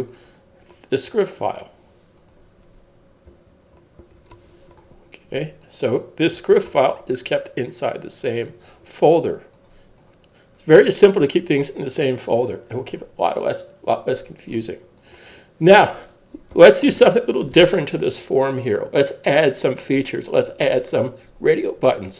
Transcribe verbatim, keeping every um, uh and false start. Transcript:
the script file. Okay, so this script file is kept inside the same folder. It's very simple to keep things in the same folder. It will keep it a lot less, a lot less confusing. Now, let's do something a little different to this form here. Let's add some features. Let's add some radio buttons.